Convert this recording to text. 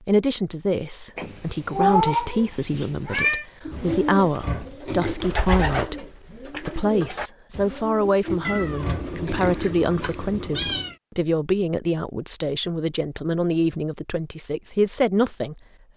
In addition to this, and he ground his teeth as he remembered it, was the hour, dusky twilight, the place, so far away from home and comparatively unfrequented. Of your being at the Outwood station with a gentleman on the evening of the 26th he had said nothing.